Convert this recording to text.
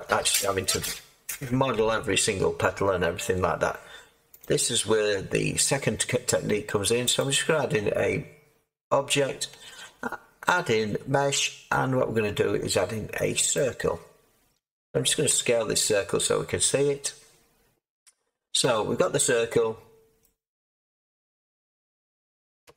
actually having to model every single petal and everything like that. This is where the second technique comes in. So I'm just going to add in a object, add in mesh, and what we're going to do is add in a circle. I'm just going to scale this circle so we can see it. So we've got the circle.